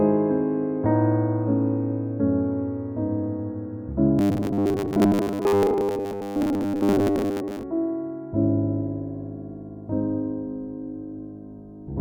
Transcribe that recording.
(no speech)